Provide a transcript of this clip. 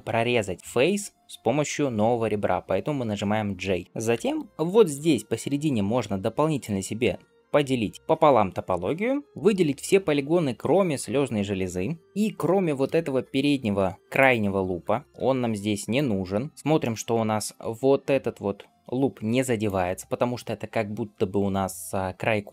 прорезать face с помощью нового ребра, поэтому мы нажимаем J. Затем вот здесь посередине можно дополнительно себе поделить пополам топологию, выделить все полигоны, кроме слезной железы и кроме вот этого переднего крайнего лупа. Он нам здесь не нужен. Смотрим, что у нас вот этот вот луп не задевается, потому что это как будто бы у нас край